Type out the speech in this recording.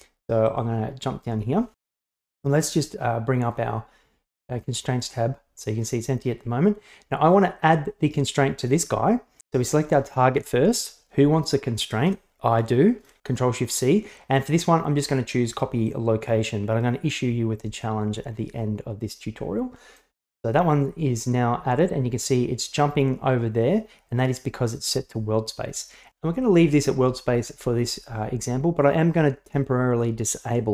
So I'm going to jump down here and let's just bring up our constraints tab. So you can see it's empty at the moment. Now I want to add the constraint to this guy. So we select our target first. Who wants a constraint? I do. Control-Shift-C. And for this one, I'm just going to choose copy location, but I'm going to issue you with a challenge at the end of this tutorial. So that one is now added, and you can see it's jumping over there, and that is because it's set to world space. And we're going to leave this at world space for this example, but I am going to temporarily disable